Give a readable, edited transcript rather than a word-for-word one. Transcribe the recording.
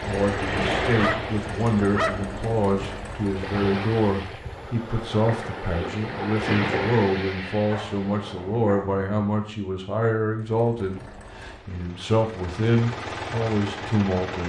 Lord, in mistake with wonder and applause to his very door. He puts off the pageant, lifting the world, and falls so much the lower by how much he was higher exalted. In himself within, all is tumult and